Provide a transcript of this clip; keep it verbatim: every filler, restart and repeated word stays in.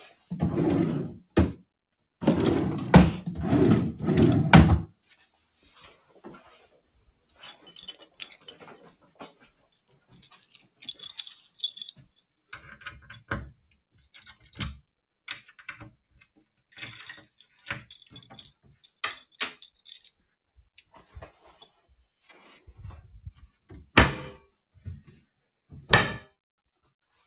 (no speech)